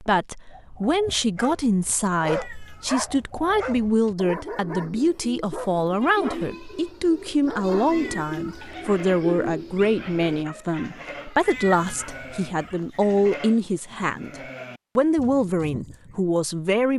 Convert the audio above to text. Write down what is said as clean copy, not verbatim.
But when she got inside, she stood quite bewildered at the beauty of all around her. It took him a long time, for there were a great many of them, but at last he had them all in his hand. When the Wolverine, who was very